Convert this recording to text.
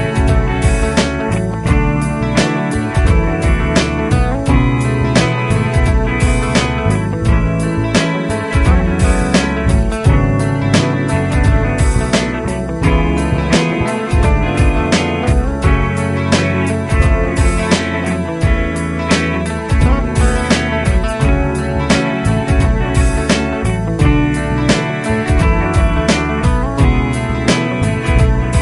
(no speech)